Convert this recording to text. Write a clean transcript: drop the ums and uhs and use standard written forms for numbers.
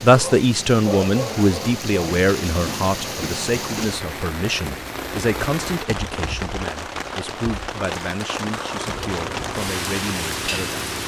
Thus the Eastern woman, who is deeply aware in her heart of the sacredness of her mission, is a constant education to man, is proved by the banishment she secured from a ready-made paradise.